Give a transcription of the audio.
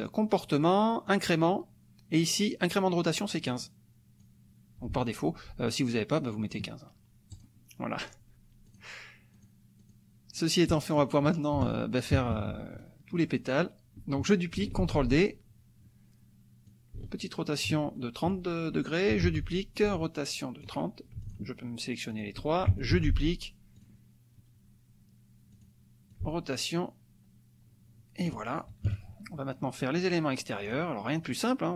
comportement, incrément, et ici, incrément de rotation, c'est 15. Donc par défaut, si vous n'avez pas, vous mettez 15. Voilà. Ceci étant fait, on va pouvoir maintenant faire tous les pétales. Donc je duplique, CTRL-D, petite rotation de 30 degrés, je duplique, rotation de 30, je peux me sélectionner les 3, je duplique, rotation, et voilà. On va maintenant faire les éléments extérieurs. Alors rien de plus simple, hein.